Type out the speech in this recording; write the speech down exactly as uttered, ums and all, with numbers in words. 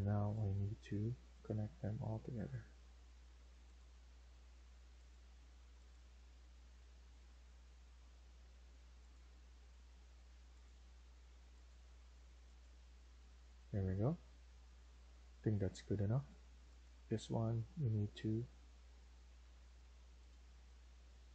Now I need to connect them all together. There we go. I think that's good enough. This one we need to